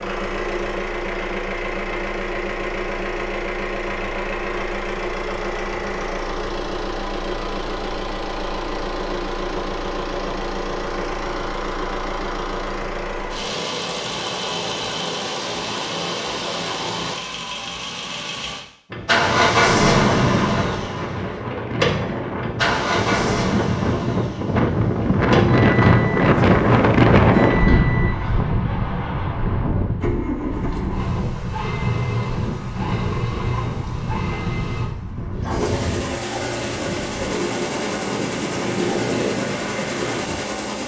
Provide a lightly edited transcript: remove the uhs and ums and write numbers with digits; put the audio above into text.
(no speech)